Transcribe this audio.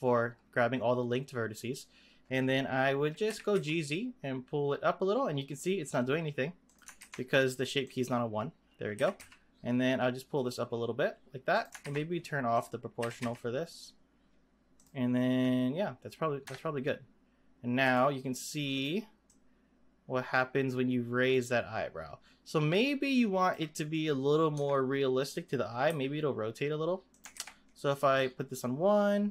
for grabbing all the linked vertices. And then I would just go GZ and pull it up a little, and you can see it's not doing anything because the shape key is not a 1. There we go. And then I'll just pull this up a little bit like that, and maybe turn off the proportional for this. And then yeah, that's probably good. And now you can see what happens when you raise that eyebrow. So maybe you want it to be a little more realistic to the eye. Maybe it'll rotate a little. So if I put this on 1,